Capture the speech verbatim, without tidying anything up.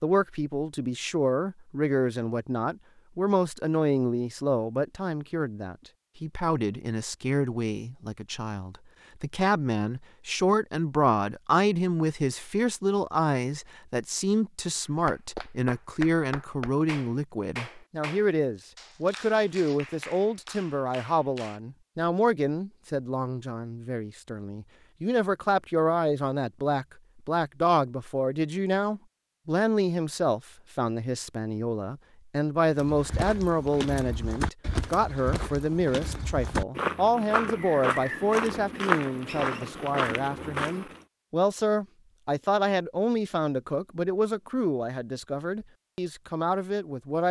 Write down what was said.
The work people, to be sure, riggers and what not, were most annoyingly slow, but time cured that. He pouted in a scared way like a child. The cabman, short and broad, eyed him with his fierce little eyes that seemed to smart in a clear and corroding liquid. Now here it is. What could I do with this old timber I hobble on? Now, Morgan, said Long John very sternly, you never clapped your eyes on that black, black dog before, did you now? Blandly himself found the Hispaniola, and by the most admirable management got her for the merest trifle. All hands aboard by four this afternoon, shouted the squire after him. Well, sir, I thought I had only found a cook, but it was a crew I had discovered. He's come out of it with what I